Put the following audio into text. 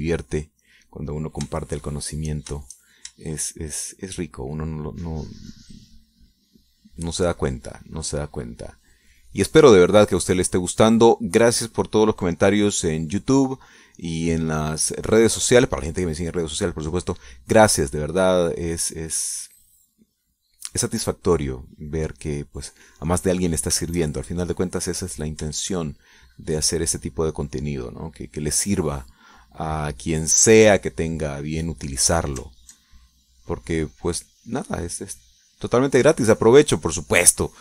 divierte, cuando uno comparte el conocimiento, es rico, uno no se da cuenta, Y espero de verdad que a usted le esté gustando. Gracias por todos los comentarios en YouTube y en las redes sociales, para la gente que me sigue en redes sociales, por supuesto. Gracias, de verdad, es satisfactorio ver que pues a más de alguien le está sirviendo. Al final de cuentas esa es la intención de hacer este tipo de contenido, ¿no? Que le sirva a quien sea que tenga bien utilizarlo. Porque pues nada, es totalmente gratis. Aprovecho, por supuesto,